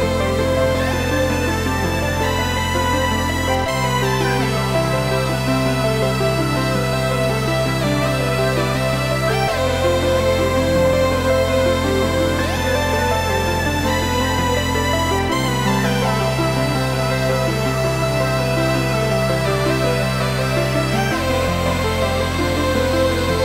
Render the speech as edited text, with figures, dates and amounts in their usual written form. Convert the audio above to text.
(no speech)